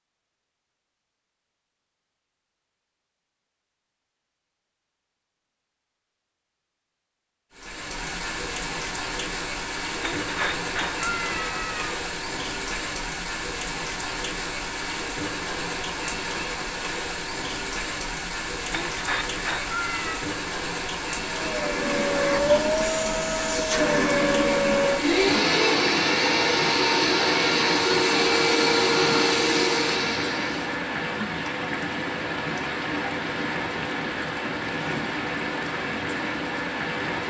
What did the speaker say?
(no speech)